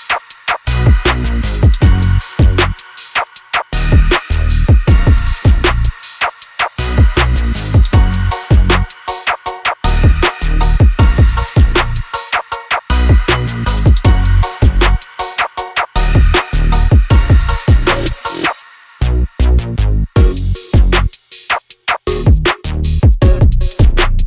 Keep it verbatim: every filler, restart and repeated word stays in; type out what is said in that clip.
(no speech)